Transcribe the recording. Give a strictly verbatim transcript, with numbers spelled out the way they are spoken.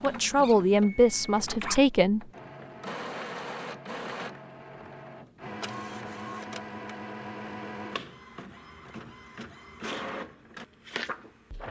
What trouble the abyss must have taken!